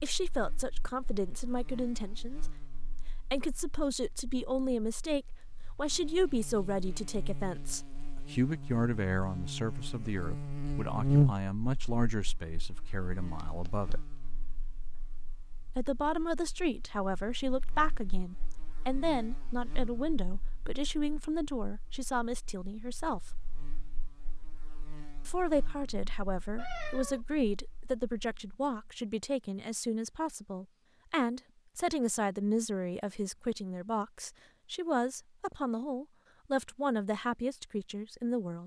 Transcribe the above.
If she felt such confidence in my good intentions, and could suppose it to be only a mistake, why should you be so ready to take offense? A cubic yard of air on the surface of the earth would occupy a much larger space if carried a mile above it. At the bottom of the street, however, she looked back again, and then, not at a window, but issuing from the door, she saw Miss Tilney herself. Before they parted, however, it was agreed that the projected walk should be taken as soon as possible, and, setting aside the misery of his quitting their box, she was, upon the whole, left one of the happiest creatures in the world.